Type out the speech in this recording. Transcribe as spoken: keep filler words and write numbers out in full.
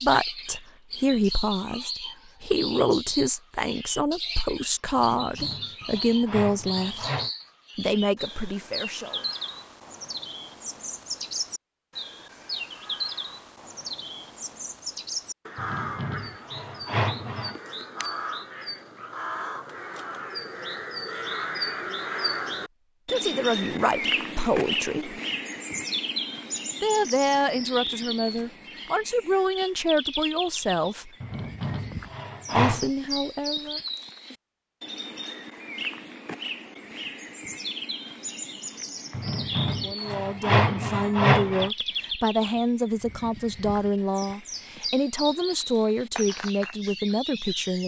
But," here he paused, "he wrote his thanks on a postcard." Again the girls laughed. "They make a pretty fair show." "Does either of you write poetry?" "There, there," interrupted her mother. "Aren't you growing uncharitable yourself?" Often, however, one walled down fine needlework by the hands of his accomplished daughter-in-law, and he told them a story or two connected with another picture in the